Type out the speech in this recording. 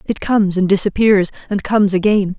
It comes and disappears and comes again.